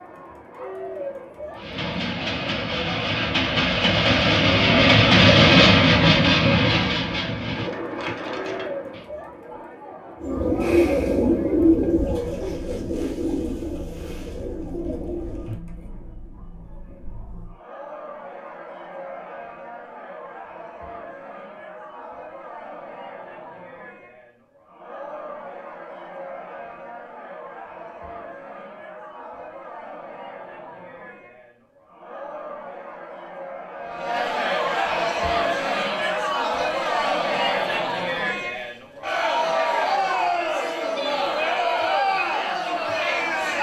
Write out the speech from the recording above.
(no speech)